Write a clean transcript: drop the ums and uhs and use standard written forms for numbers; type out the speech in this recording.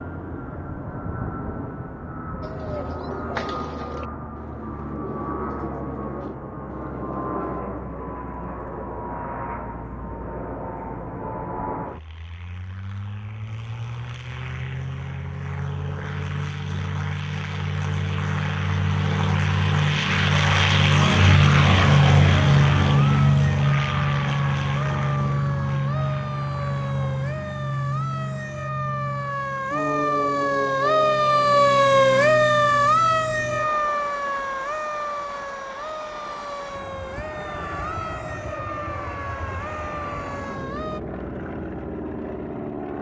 (no speech)